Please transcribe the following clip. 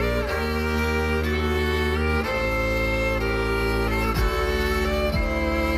(no speech)